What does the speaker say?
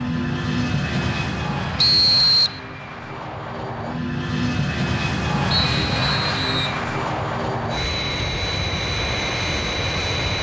(no speech)